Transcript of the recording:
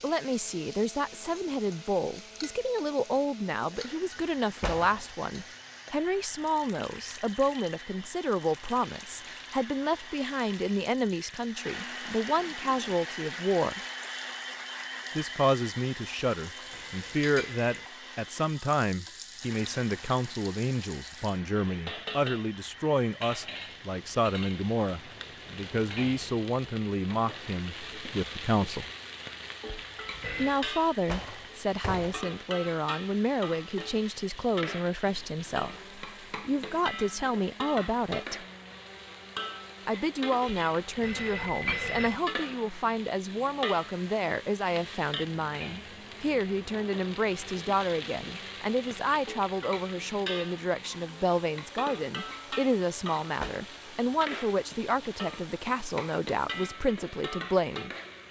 Let me see, there's that 7-headed bull. He's getting a little old now, but he was good enough for the last one. Henry Smallnose, a bowman of considerable promise, had been left behind in the enemy's country, the one casualty of war. This causes me to shudder, and fear that at some time he may send a council of angels upon Germany, utterly destroying us like Sodom and Gomorrah, because we so wantonly mocked him with the council. Now, Father, said Hyacinth later on, when Merriwig had changed his clothes and refreshed himself, you've got to tell me all about it. I bid you all now return to your homes, and I hope that you will find as warm a welcome there as I have found in mine. Here he turned and embraced his daughter again, and if his eye travelled over her shoulder in the direction of Belvane's garden, it is a small matter, and one for which the architect of the castle, no doubt, was principally to blame.